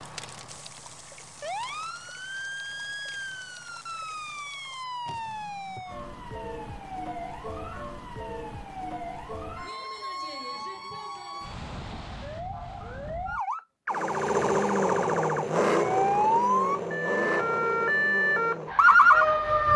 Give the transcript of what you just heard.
(no speech)